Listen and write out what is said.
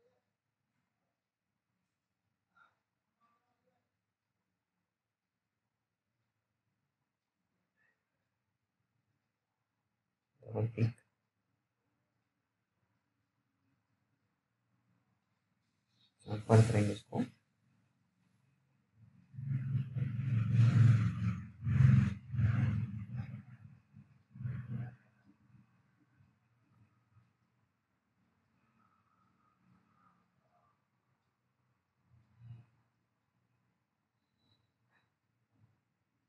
एक बार करेंगे इसको।